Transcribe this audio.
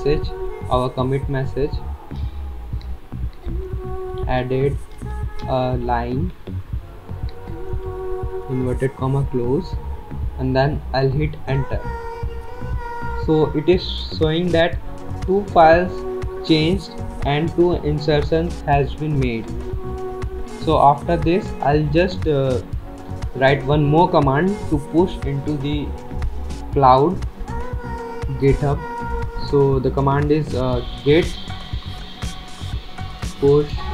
our commit message added a line inverted comma close, and then I'll hit enter. So it is showing that 2 files changed and 2 insertions has been made. So after this I'll just write one more command to push into the cloud GitHub. So the command is git push